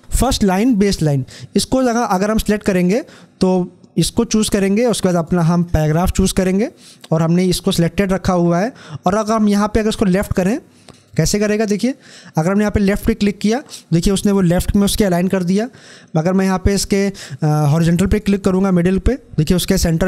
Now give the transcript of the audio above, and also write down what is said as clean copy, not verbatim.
First line base line, इसको अगर हम सेलेक्ट करेंगे तो इसको चूज़ करेंगे, उसके बाद अपना हम पैराग्राफ चूज़ करेंगे और हमने इसको सिलेक्टेड रखा हुआ है। और अगर हम यहाँ पे अगर इसको लेफ़्ट करें, कैसे करेगा देखिए, अगर हमने यहाँ पे लेफ़्ट पे क्लिक किया, देखिए उसने वो लेफ़्ट में उसके अलाइन कर दिया। अगर मैं यहाँ पे इसके हॉरिजॉन्टल पे क्लिक करूँगा मिडिल पे, देखिए उसके सेंटर